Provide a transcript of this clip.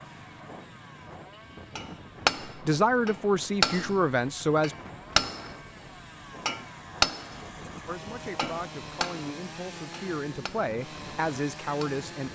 Desire to foresee future events so as much a product of calling the impulse of fear into play as is cowardice and